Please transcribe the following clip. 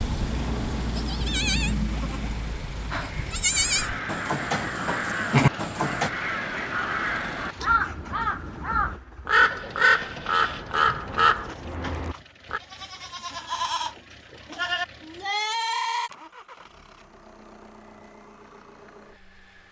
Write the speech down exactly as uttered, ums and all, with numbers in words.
(no speech)